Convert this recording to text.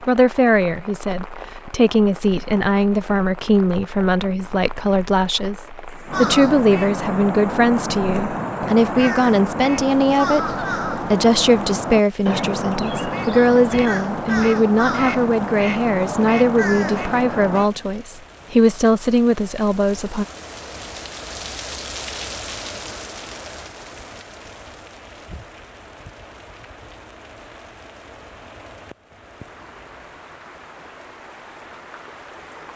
"Brother Farrier," he said, taking a seat and eyeing the farmer keenly from under his light-colored lashes, "the True Believers have been good friends to you, and if we've gone and spent any of it—" A gesture of despair finished her sentence. "The girl is young, and we would not have her wed gray hairs, neither would we deprive her of all choice." He was still sitting with his elbows upon